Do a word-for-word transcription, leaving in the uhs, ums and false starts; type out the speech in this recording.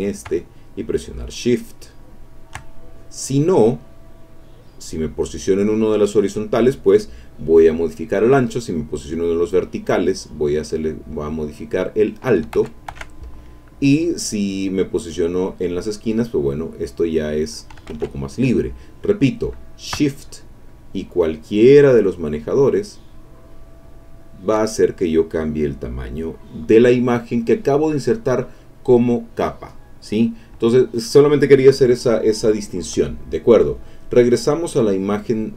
este y presionar Shift. Si no, si me posiciono en uno de los horizontales, pues voy a modificar el ancho. Si me posiciono en los verticales, voy a, hacerle, voy a modificar el alto. Y si me posiciono en las esquinas, pues bueno, esto ya es un poco más libre. Repito, Shift y cualquiera de los manejadores va a hacer que yo cambie el tamaño de la imagen que acabo de insertar como capa, ¿sí? Entonces, solamente quería hacer esa, esa distinción, ¿de acuerdo? Regresamos a la imagen